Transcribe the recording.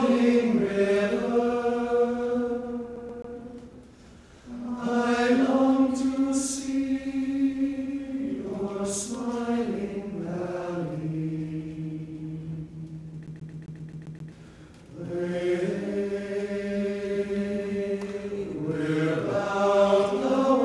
(no speech)